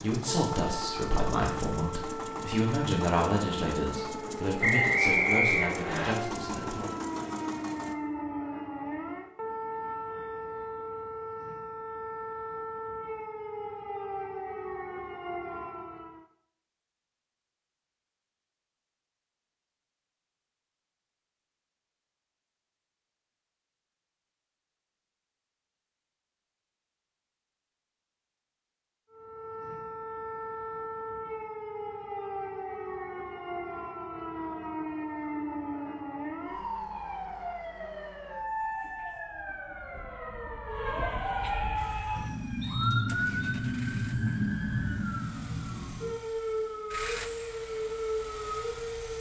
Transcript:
"You insult us," replied my informant, "if you imagine that our legislators would have committed so gross an act of injustice in their time."